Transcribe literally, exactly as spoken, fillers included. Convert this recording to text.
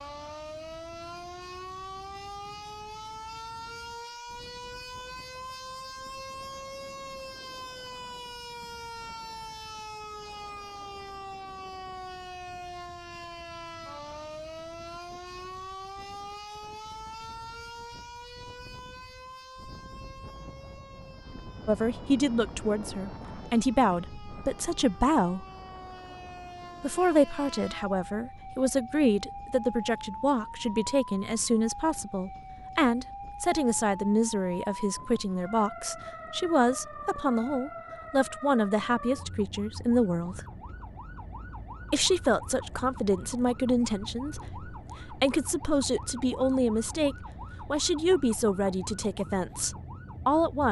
However, he did look towards her, and he bowed, but such a bow! Before they parted, however, it was agreed that the projected walk should be taken as soon as possible, and, setting aside the misery of his quitting their box, she was, upon the whole, left one of the happiest creatures in the world. If she felt such confidence in my good intentions, and could suppose it to be only a mistake, why should you be so ready to take offense? All at once,